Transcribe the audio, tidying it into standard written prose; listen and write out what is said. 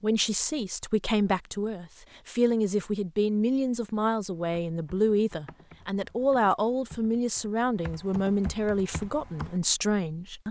When she ceased, we came back to Earth, feeling as if we had been millions of miles away in the blue ether, and that all our old familiar surroundings were momentarily forgotten and strange.